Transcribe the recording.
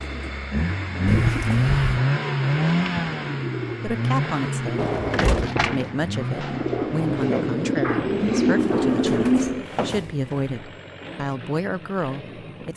Put a cap on its head. Make much of it, when, on the contrary, it is hurtful to the joints, should be avoided. Child, boy or girl,